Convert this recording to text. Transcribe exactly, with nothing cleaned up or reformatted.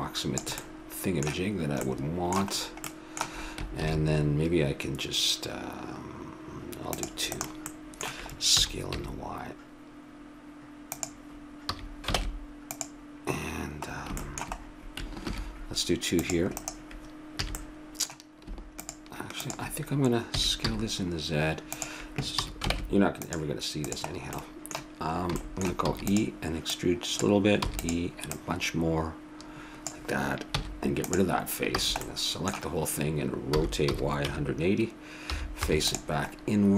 approximate thingamajig that I would want. And then maybe I can just, um, I'll do two. Scale in the Y. And um, let's do two here. Actually, I think I'm going to scale this in the Z. This is, you're not gonna, ever going to see this anyhow. Um, I'm going to call E and extrude just a little bit. E and a bunch more like that. And get rid of that face. I'm going to select the whole thing and rotate Y one hundred eighty. Face it back inward.